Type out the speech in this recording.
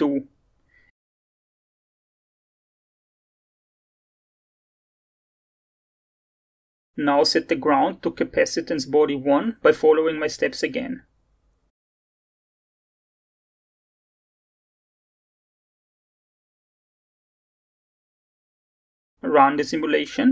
2. Now set the ground to capacitance body 1 by following my steps again. Run the simulation.